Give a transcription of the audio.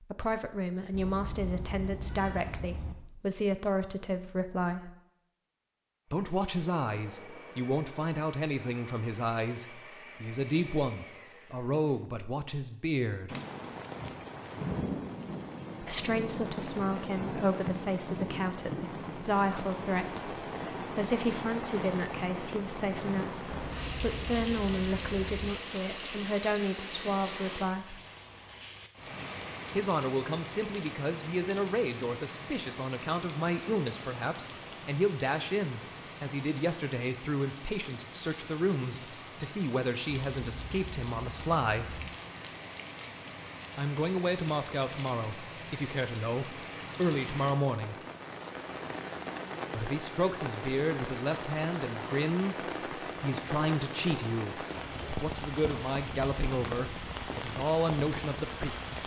"A private room and your master's attendants directly," was the authoritative reply. "Don't watch his eyes. You won't find out anything from his eyes. He is a deep one, a rogue, but watch his beard." A strange sort of smile came over the face of the Count at this direful threat, as if he fancied in that case he was safe enough. But Sir Norman luckily did not see it, and heard only the suave reply. "His honour will come simply because he is in a rage or suspicious on account of my illness perhaps, and he'll dash in, as he did yesterday, through impatience to search the rooms, to see whether she hasn't escaped him on the sly. I'm going away to Moscow tomorrow, if you care to know, early tomorrow morning. But if he strokes his beard with his left hand and grins, he's trying to cheat you. What's the good of my galloping over, if it's all a notion of the priest's?